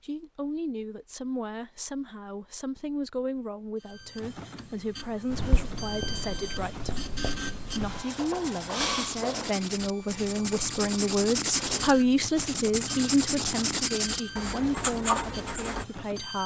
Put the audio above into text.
Jean only knew that somewhere, somehow, something was going wrong without her, and her presence was required to set it right. "Not even your lover?" she said, bending over her and whispering the words. How useless it is even to attempt to win even one corner of a preoccupied heart.